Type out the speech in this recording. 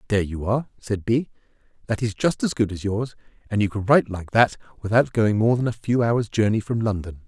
"There you are," said B. "That is just as good as yours, and you can write like that without going more than a few hours' journey from London."